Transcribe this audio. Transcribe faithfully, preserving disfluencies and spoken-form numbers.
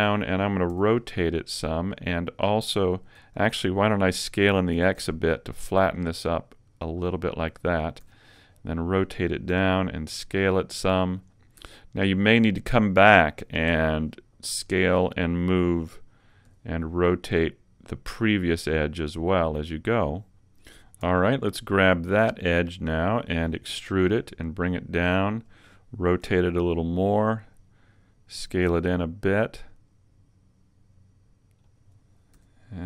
down, and I'm going to rotate it some, and also, actually, why don't I scale in the X a bit to flatten this up a little bit like that. Then rotate it down and scale it some. Now you may need to come back and scale and move and rotate the previous edge as well as you go. Alright, let's grab that edge now and extrude it and bring it down, rotate it a little more, scale it in a bit.